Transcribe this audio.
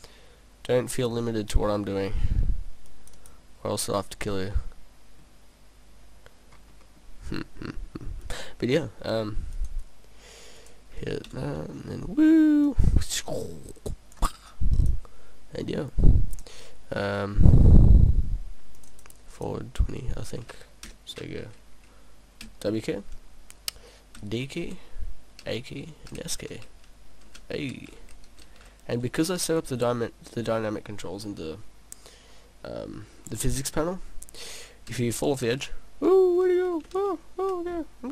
Don't feel limited to what I'm doing, or else I'll have to kill you. But yeah, hit that and then woo, and yeah, forward 20, I think. So you go W key, D key, A key, and S key. Hey. And because I set up the dynamic controls in the physics panel, if you fall off the edge, oh, where'd you go? Oh, okay.